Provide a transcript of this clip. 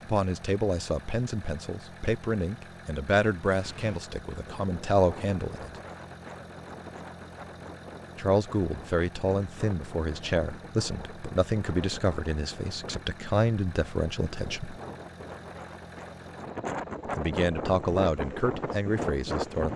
Upon his table I saw pens and pencils, paper and ink, and a battered brass candlestick with a common tallow candle in it. Charles Gould, very tall and thin before his chair, listened, but nothing could be discovered in his face except a kind and deferential attention. He began to talk aloud in curt, angry phrases to our